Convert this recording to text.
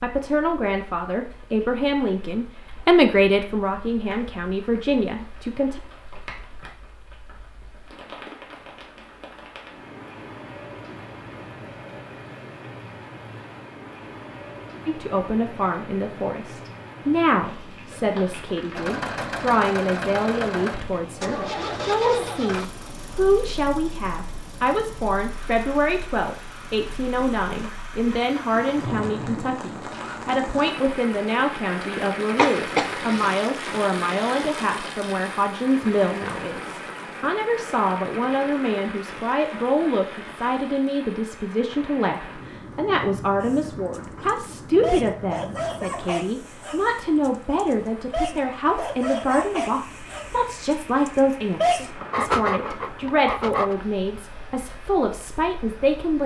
My paternal grandfather, Abraham Lincoln, emigrated from Rockingham County, Virginia to Kentucky. To open a farm in the forest. "Now," said Miss Katy Did, drawing an azalea leaf towards her, "let us see. Whom shall we have? I was born February 12, 1809, in then Hardin County, Kentucky, at a point within the now county of LaRue, a mile or a mile and a half from where Hodgins Mill now is. I never saw but one other man whose quiet, droll look excited in me the disposition to laugh, and that was Artemus Ward." "How stupid of them," said Katy, "not to know better than to put their house in the garden walk. That's just like those ants, as hornet, dreadful old maids, as full of spite as they can live."